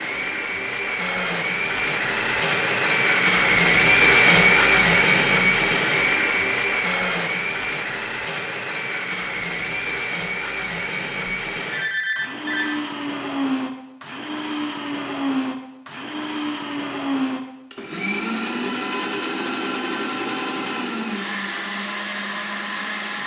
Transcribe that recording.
(no speech)